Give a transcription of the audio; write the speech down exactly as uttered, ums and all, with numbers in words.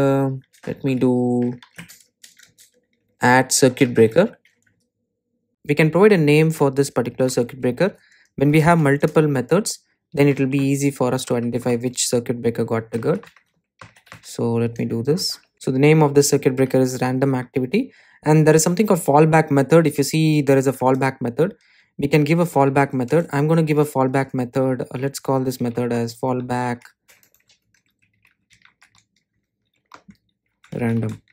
uh, let me do add circuit breaker. We can provide a name for this particular circuit breaker. When we have multiple methods, then it will be easy for us to identify which circuit breaker got triggered. So let me do this. So the name of the circuit breaker is random activity, and there is something called fallback method. If you see, there is a fallback method. We can give a fallback method. I'm going to give a fallback method. Uh, let's call this method as fallback random.